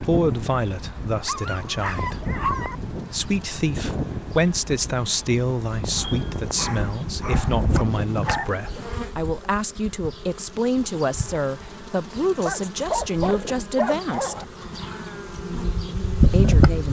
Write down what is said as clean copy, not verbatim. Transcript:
Poured violet, thus did I chide. Sweet thief, whence didst thou steal thy sweet that smells, if not from my love's breath? I will ask you to explain to us, sir, the brutal suggestion you have just advanced. Ager gave